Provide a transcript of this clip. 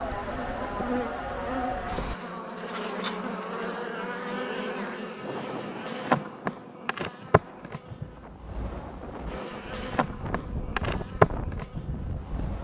(no speech)